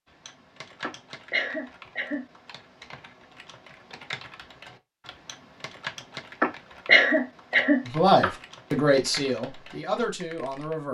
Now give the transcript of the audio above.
Alive. The Great Seal. The other two on the reverse.